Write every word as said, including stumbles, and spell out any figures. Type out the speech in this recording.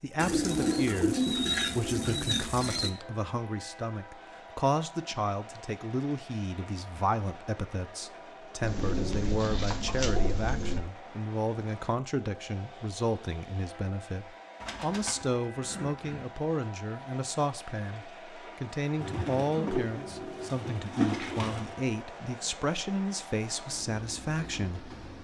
The absence of ears, which is the concomitant of a hungry stomach, caused the child to take little heed of these violent epithets, tempered as they were by charity of action, involving a contradiction resulting in his benefit. On the stove were smoking a porringer and a saucepan, containing to all appearance something to eat. While he ate, the expression in his face was satisfaction,